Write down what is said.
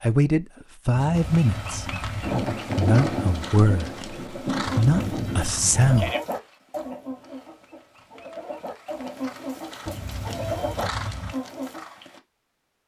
I waited 5 minutes. Not a word. Not a sound.